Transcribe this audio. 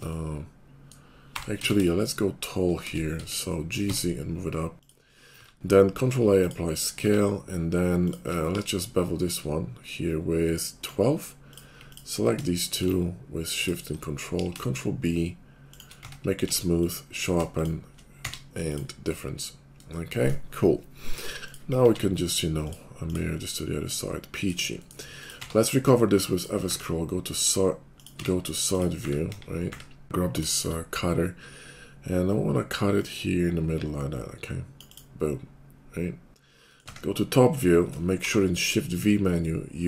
Actually, let's go tall here. So GZ and move it up. Then Control A, apply scale, and then let's just bevel this one here with 12. Select these two with Shift and Control. Control B, make it smooth, sharpen, and difference. Okay, cool. Now we can just, mirror this to the other side. Peachy. Let's recover this with FS Scroll. Go to side view, right? Grab this cutter, and I want to cut it here in the middle like that. Okay, boom. Right. Go to top view and make sure in Shift V menu you